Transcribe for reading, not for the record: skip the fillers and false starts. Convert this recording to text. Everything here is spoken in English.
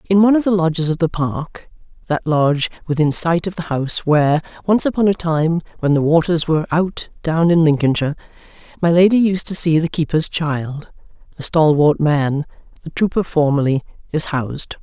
In one of the lodges of the park, that lodge within sight of the house where, once upon a time, when the waters were out down in Lincolnshire, my lady used to see the keeper's child, the stalwart man, the trooper formerly, is housed.